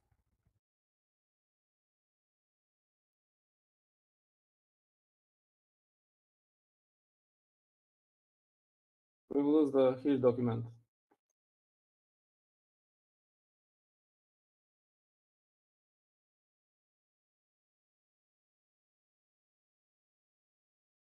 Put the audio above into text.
We will lose the heal document.